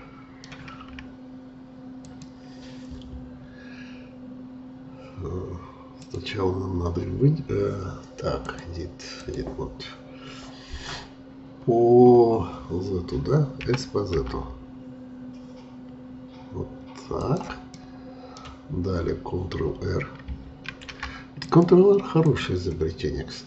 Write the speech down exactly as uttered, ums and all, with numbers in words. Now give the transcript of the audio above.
Сначала нам надо вы... Так, edit, edit mode. По Z, да? S по Z. Вот так. Далее контрол эр. контрол эр хорошее изобретение, кстати.